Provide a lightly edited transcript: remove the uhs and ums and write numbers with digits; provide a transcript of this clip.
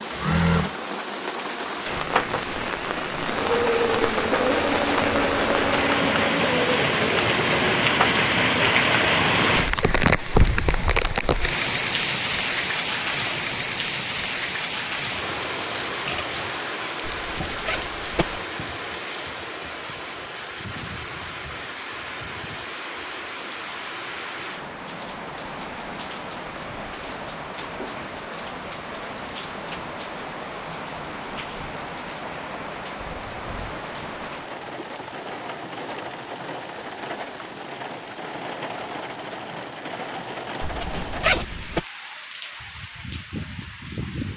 (no speech)